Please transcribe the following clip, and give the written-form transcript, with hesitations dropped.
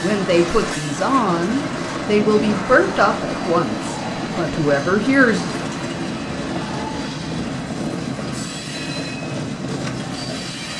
When they put these on, they will be burnt up at once, but whoever hears them.